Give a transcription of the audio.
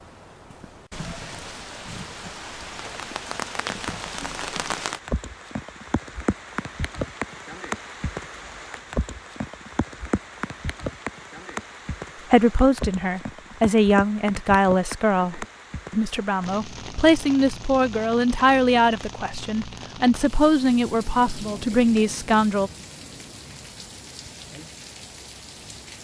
had reposed in her as a young and guileless girl. Mr. Brownlow, placing this poor girl entirely out of the question, and supposing it were possible to bring these scoundrels